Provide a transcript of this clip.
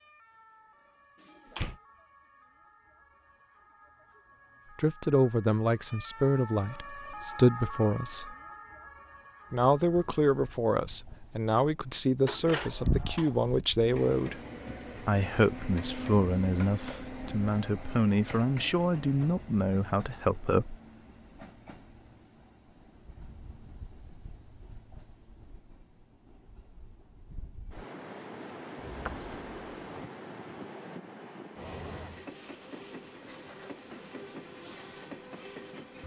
drifted over them like some spirit of light, stood before us. Now they were clear before us, and now we could see the surface of the cube on which they rode. I hope Miss Flora knows enough to mount her pony, for I'm sure I do not know how to help her.